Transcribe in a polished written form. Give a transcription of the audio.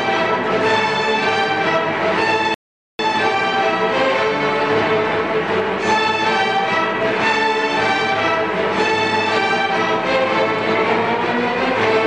(no speech)